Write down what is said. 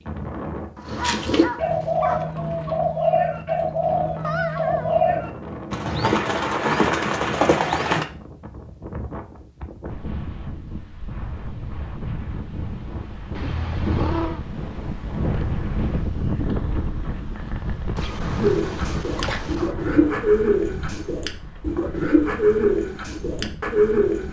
(no speech)